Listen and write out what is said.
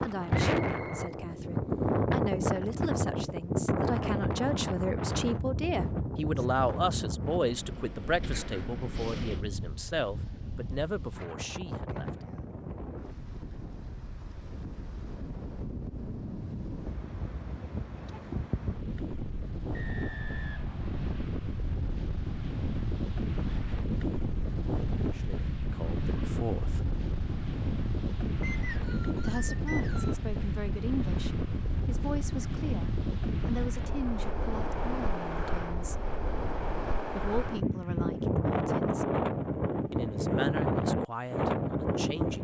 "And I am sure," said Catherine, "I know so little of such things that I cannot judge whether it was cheap or dear." He would allow us as boys to quit the breakfast table before he had risen himself, but never before she had left him. Ashley called them forth. To her surprise, he spoke in very good English. His voice was clear, and there was a tinge of polite irony in the tones. "But all people are alike in the mountains." And in his manner, his quiet, unchanging